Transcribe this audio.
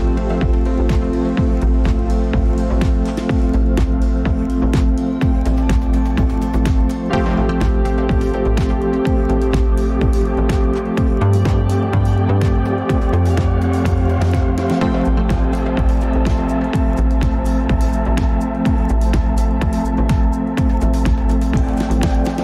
(no speech)